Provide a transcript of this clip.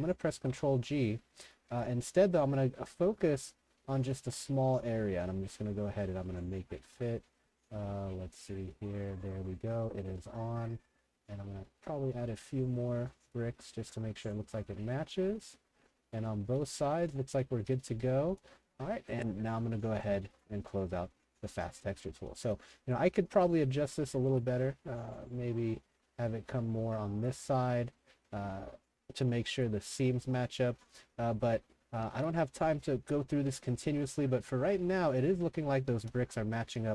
I'm going to press Control G. Instead though, I'm going to focus on just a small area, and I'm just going to go ahead and I'm going to make it fit. Let's see here. There we go. It is on. And I'm going to probably add a few more bricks just to make sure it looks like it matches. And on both sides, looks like we're good to go. All right, and now I'm going to go ahead and close out the fast texture tool. So, you know, I could probably adjust this a little better, maybe have it come more on this side to make sure the seams match up, but I don't have time to go through this continuously, but for right now it is looking like those bricks are matching up